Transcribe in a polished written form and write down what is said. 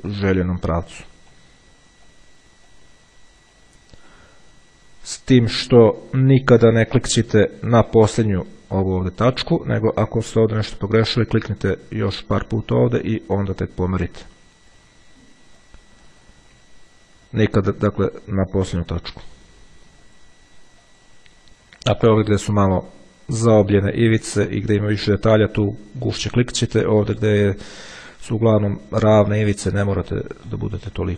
želje nam pravcu. S tim što nikada ne klikćite na posljednju ovu ovdje tačku, nego ako ste ovdje nešto pogrešili, kliknite još par puta ovdje i onda tek pomerite. Nikada, dakle, na posljednju tačku. Dakle, ovdje gdje su malo zaobljene ivice i gdje ima više detalja, tu gušće klikćite. Ovdje gdje su uglavnom ravne ivice, ne morate da budete toliko